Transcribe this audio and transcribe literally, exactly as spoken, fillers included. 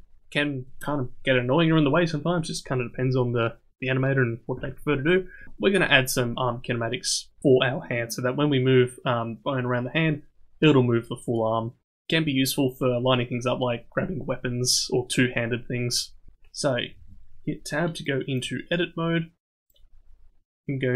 can kind of get annoying or in the way sometimes. Just kind of depends on the, the animator and what they prefer to do. We're going to add some arm kinematics for our hand so that when we move um, bone around the hand, it'll move the full arm. Can be useful for lining things up like grabbing weapons or two-handed things. So hit tab to go into edit mode and go